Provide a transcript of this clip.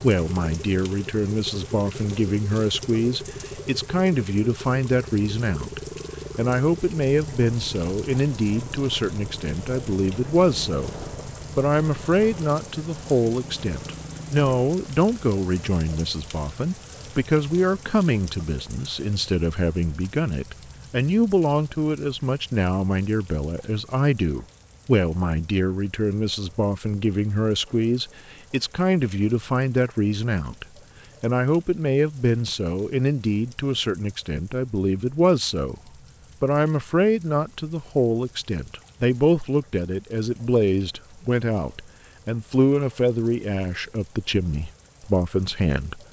"Well, my dear," returned Mrs. Boffin, giving her a squeeze, "it's kind of you to find that reason out. And I hope it may have been so, and indeed, to a certain extent, I believe it was so. But I'm afraid not to the whole extent." "No, don't go," rejoined Mrs. Boffin, "because we are coming to business, instead of having begun it. And you belong to it as much now, my dear Bella, as I do." "Well, my dear," returned Mrs. Boffin, giving her a squeeze, "it's kind of you to find that reason out. And I hope it may have been so, and indeed, to a certain extent, I believe it was so. But I'm afraid not to the whole extent." They both looked at it as it blazed, went out, and flew in a feathery ash up the chimney. Boffin's hand.